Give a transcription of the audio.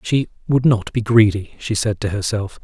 She would not be greedy, she said to herself.